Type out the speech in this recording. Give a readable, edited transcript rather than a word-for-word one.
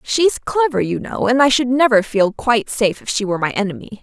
She's clever, you know, and I should never feel quite safe if she were my enemy.